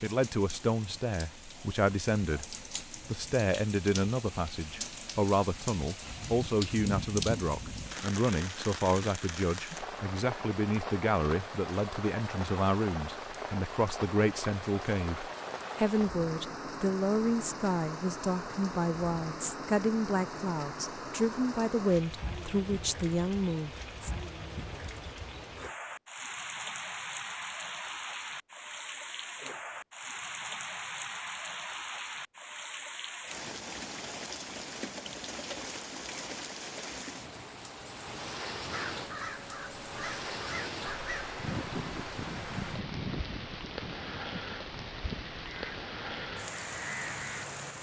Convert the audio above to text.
It led to a stone stair, which I descended. The stair ended in another passage, or rather tunnel, also hewn out of the bedrock, and running, so far as I could judge, exactly beneath the gallery that led to the entrance of our rooms, and across the great central cave. Heavenward, the lowering sky was darkened by wild, scudding black clouds, driven by the wind through which the young moon